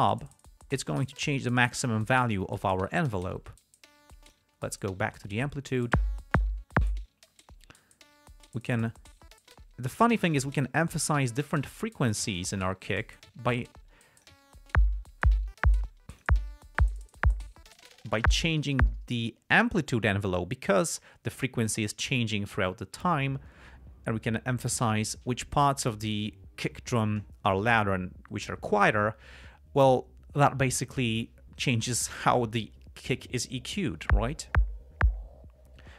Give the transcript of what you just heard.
it's going to change the maximum value of our envelope. Let's go back to the amplitude. The funny thing is we can emphasize different frequencies in our kick by changing the amplitude envelope, because the frequency is changing throughout the time, and we can emphasize which parts of the kick drum are louder and which are quieter. Well, that basically changes how the kick is EQ'd, right?